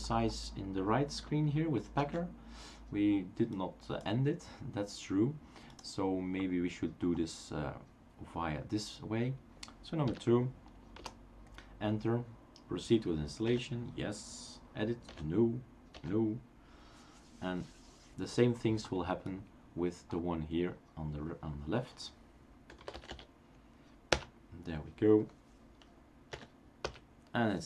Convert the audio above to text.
size in the right screen here with Packer. We did not end it, that's true. So maybe we should do this via this way. So number 2, enter, proceed with installation, yes, edit, no, no. And the same things will happen with the one here on the left. There we go. And it's